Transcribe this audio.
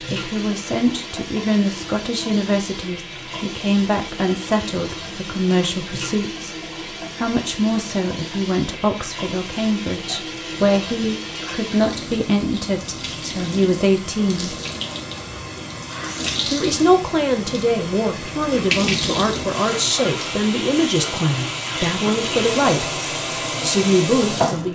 If he was sent to even the Scottish universities, he came back unsettled for commercial pursuits. How much more so if he went to Oxford or Cambridge, where he could not be entered till he was 18. There is no clan today more purely devoted to art for art's sake than the Imagist clan, battling for the right. Sidney Booth of the